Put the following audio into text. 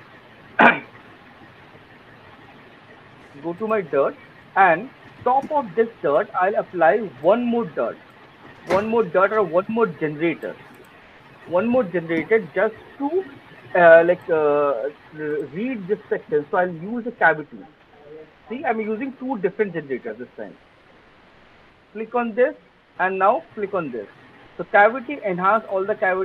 Go to my dirt, and top of this dirt I'll apply one more dirt or one more generator just to read this section. So I'll use a cavity. See, I'm using two different generators this time. Click on this and now click on this. So cavity, enhance all the cavity.